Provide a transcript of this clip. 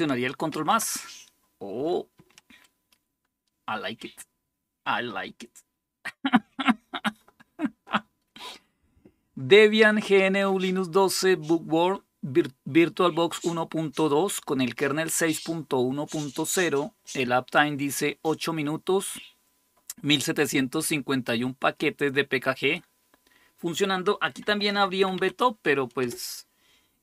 Funcionaría el control más. Oh, I like it. I like it. Debian GNU Linux 12 Bookworm VirtualBox 1.2 con el kernel 6.1.0. El uptime dice 8 minutos, 1751 paquetes de PKG funcionando. Aquí también habría un backup, pero pues